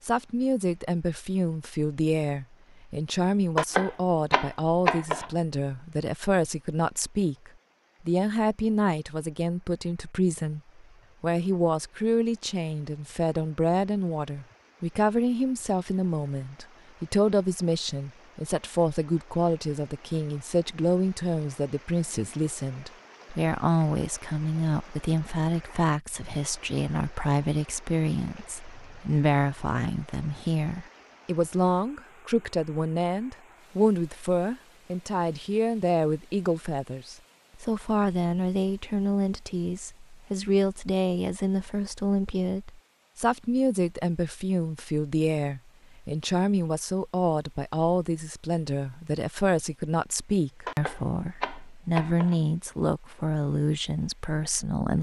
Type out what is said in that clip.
Soft music and perfume filled the air, and Charming was so awed by all this splendor that at first he could not speak. The unhappy knight was again put into prison, where he was cruelly chained and fed on bread and water. Recovering himself in a moment, he told of his mission and set forth the good qualities of the king in such glowing terms that the princess listened. We are always coming up with the emphatic facts of history in our private experience, and verifying them here. It was long, crooked at one end, wound with fur, and tied here and there with eagle feathers. So far, then, are they eternal entities, as real today as in the first Olympiad. Soft music and perfume filled the air, and Charming was so awed by all this splendor that at first he could not speak. Therefore, never needs look for illusions personal and